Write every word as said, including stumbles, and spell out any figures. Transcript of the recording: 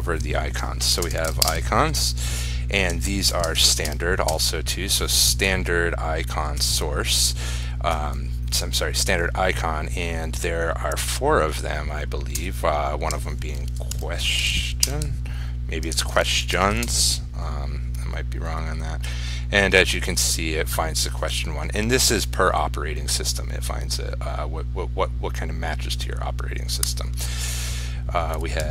over the icons. So we have icons, and these are standard also too. So standard icon source. Um, so I'm sorry, standard icon, and there are four of them, I believe. Uh, one of them being question. Maybe it's questions. Um, I might be wrong on that. And as you can see, it finds the question one, and this is per operating system. It finds it, uh, what, what what what kind of matches to your operating system. Uh, we have